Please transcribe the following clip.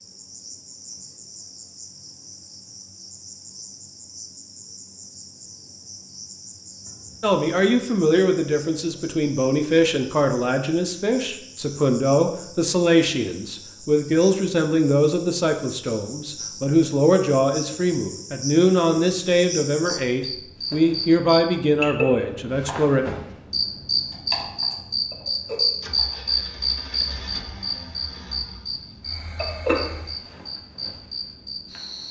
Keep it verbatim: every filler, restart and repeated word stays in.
Tell me, are you familiar with the differences between bony fish and cartilaginous fish? Secundo, the cetaceans, with gills resembling those of the cyclostomes, but whose lower jaw is free-moving. At noon on this day of November eighth, we hereby begin our voyage of exploration.